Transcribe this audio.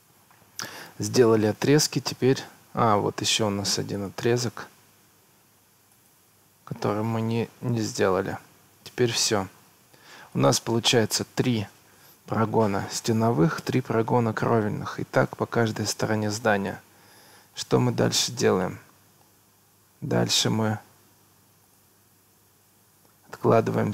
Сделали отрезки. Теперь... вот еще у нас один отрезок, который мы не сделали. Теперь все. У нас получается 3 прогона стеновых, 3 прогона кровельных. И так по каждой стороне здания. Что мы дальше делаем? Дальше мы откладываем